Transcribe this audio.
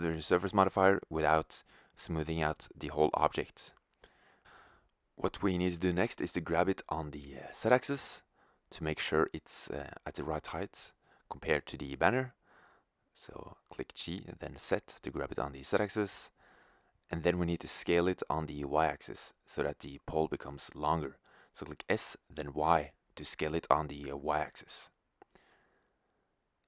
the surface modifier without smoothing out the whole object. What we need to do next is to grab it on the Z-axis to make sure it's at the right height compared to the banner. So click G and then Z to grab it on the Z-axis, and then we need to scale it on the Y-axis so that the pole becomes longer. So click S then Y to scale it on the Y-axis.